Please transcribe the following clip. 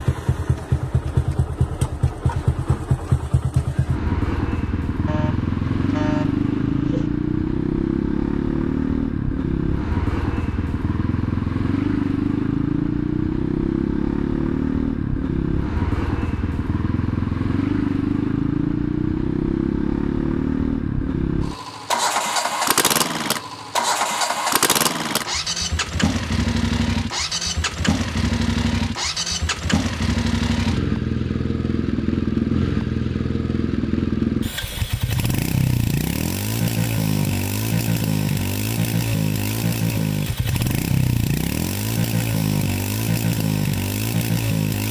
(no speech)